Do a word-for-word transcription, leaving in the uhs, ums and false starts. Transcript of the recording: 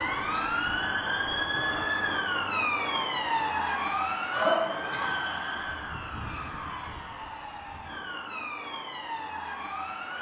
(no speech)